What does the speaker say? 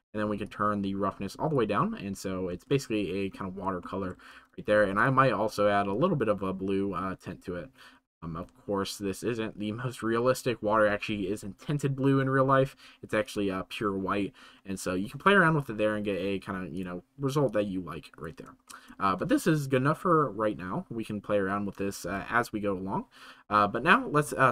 And then we can turn the roughness all the way down. And so it's basically a kind of watercolor right there. And I might also add a little bit of a blue tint to it. Of course, this isn't the most realistic. Water actually isn't tinted blue in real life. It's actually pure white. And so you can play around with it there and get a kind of, you know, result that you like right there. But this is good enough for right now. We can play around with this as we go along. But now let's